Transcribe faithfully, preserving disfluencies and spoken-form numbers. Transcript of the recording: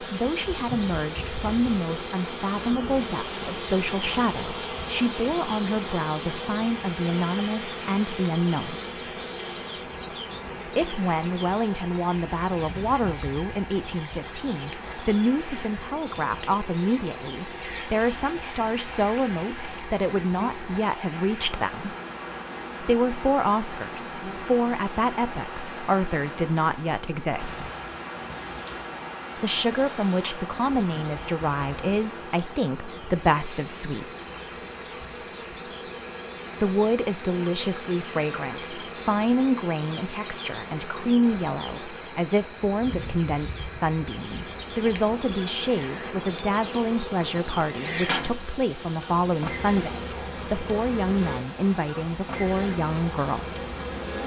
Though she had emerged from the most unfathomable depths of social shadow, she bore on her brow the sign of the anonymous and the unknown. If when Wellington won the Battle of Waterloo in eighteen fifteen, the news had been telegraphed off immediately, there are some stars so remote that it would not yet have reached them. They were four Oscars, for at that epoch, Arthurs did not yet exist. The sugar from which the common name is derived is, I think, the best of sweet. The wood is deliciously fragrant, fine in grain and texture and creamy yellow, as if formed of condensed sunbeams. The result of these shades was a dazzling pleasure party which took place on the following Sunday, the four young men inviting the four young girls.